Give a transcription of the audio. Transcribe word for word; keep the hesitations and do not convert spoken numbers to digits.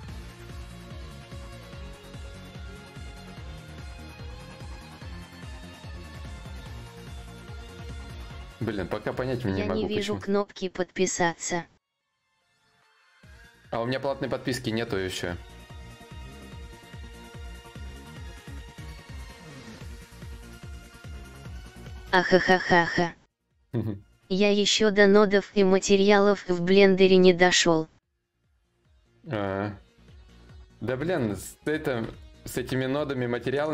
Блин, пока понять не Я могу, Я не вижу почему. Кнопки подписаться. А у меня платной подписки нету еще. Ахахахаха. Я еще до нодов и материалов в блендере не дошел. А, да блин, с, это, с этими нодами, материалами